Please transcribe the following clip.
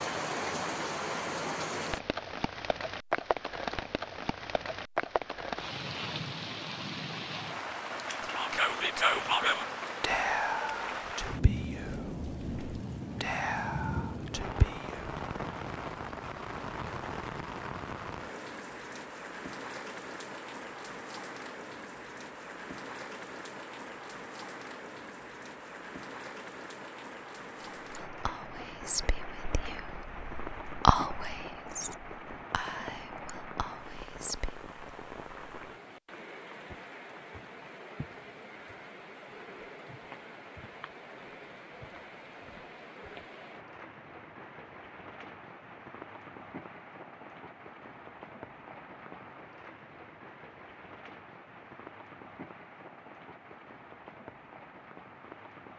Dare to be you. Dare to be you. Always be with you. Always. I will always be with you.